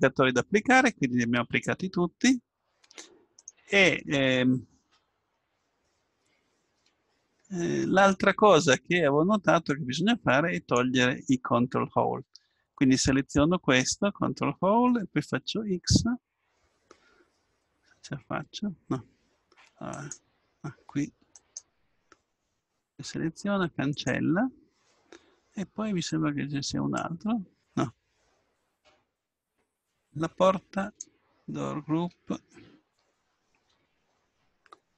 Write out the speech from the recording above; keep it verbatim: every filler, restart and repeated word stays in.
indicatori da applicare, quindi li abbiamo applicati tutti. E ehm, eh, l'altra cosa che avevo notato che bisogna fare è togliere i control hole. Quindi seleziono questo, control hole, e poi faccio X. Ce la faccio? No. Allora, ah, qui seleziona, cancella, e poi mi sembra che ci sia un altro. No. La porta door group